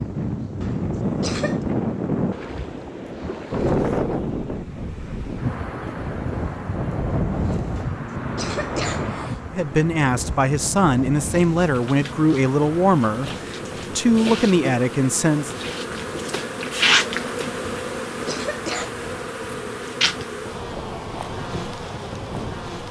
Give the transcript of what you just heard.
Had been asked by his son in the same letter when it grew a little warmer to look in the attic and sense